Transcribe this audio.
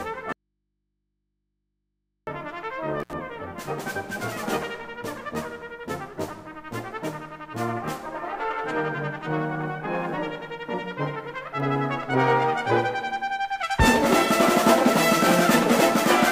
(no speech)